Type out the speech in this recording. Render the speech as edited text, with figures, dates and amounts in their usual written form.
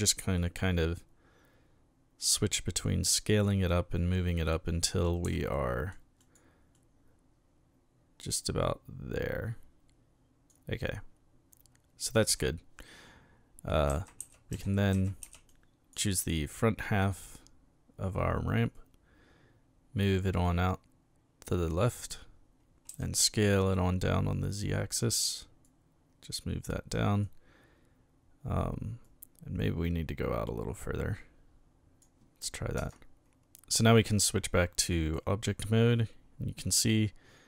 just kind of switch between scaling it up and moving it up until we are just about there. Okay, so that's good. We can then choose the front half of our ramp, move it on out to the left, and scale it on down on the z-axis. Just move that down. And maybe we need to go out a little further. Let's try that. So now we can switch back to object mode. And you can see